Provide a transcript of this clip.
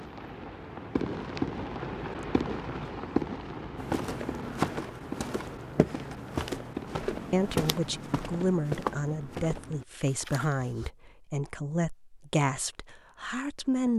Lantern which glimmered on a deathly face behind, and Colette gasped, "Hartmann!"